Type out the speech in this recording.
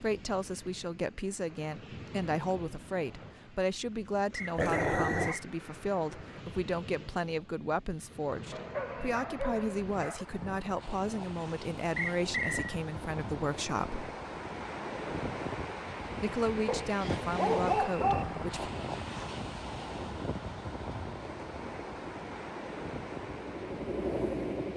Fate tells us we shall get Pisa again, and I hold with the freight. But I should be glad to know how the promise is to be fulfilled if we don't get plenty of good weapons forged. Preoccupied as he was, he could not help pausing a moment in admiration as he came in front of the workshop. Niccolo reached down the finely wrought coat, which